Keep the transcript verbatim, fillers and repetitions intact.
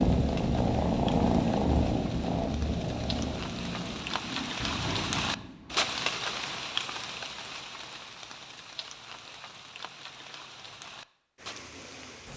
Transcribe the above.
(no speech)